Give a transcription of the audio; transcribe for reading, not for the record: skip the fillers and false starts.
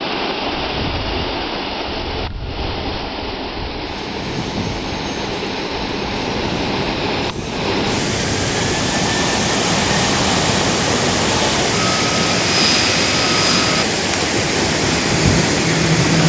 (no speech)